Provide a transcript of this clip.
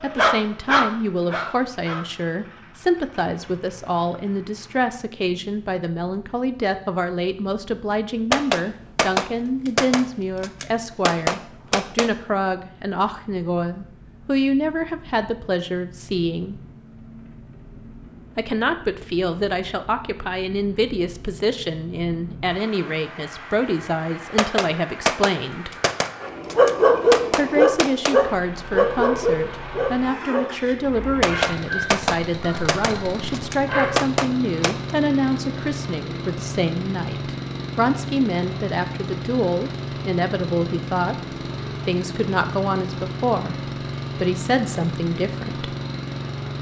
At the same time you will, of course, I am sure, sympathize with us all in the distress occasioned by the melancholy death of our late most obliging member, Duncan Dinsmuir, Esquire, of Drumnacrag and Auchnagoil, who you never have had the pleasure of seeing. I cannot but feel that I shall occupy an invidious position in, at any rate, Miss Brodie's eyes, until I have explained. Her Grace had issued cards for a concert, and after mature deliberation it was decided that her rival should strike out something new and announce a christening for the same night. Vronsky meant that after the duel, inevitable he thought, things could not go on as before, but he said something different.